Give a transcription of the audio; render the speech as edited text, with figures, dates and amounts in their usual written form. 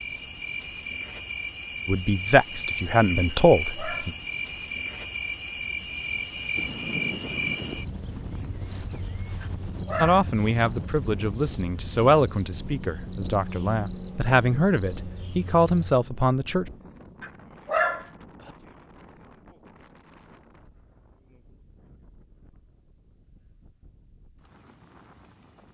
Would be vexed if you hadn't been told. Not often we have the privilege of listening to so eloquent a speaker as Dr. Lamb, but having heard of it, he called himself upon the church.